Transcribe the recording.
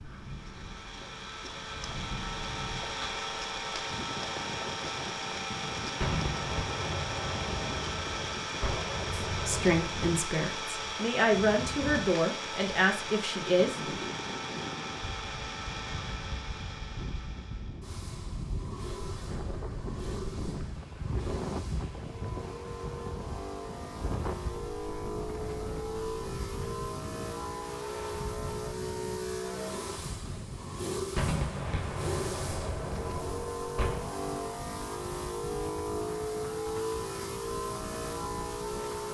Strength and spirits. May I run to her door and ask if she is?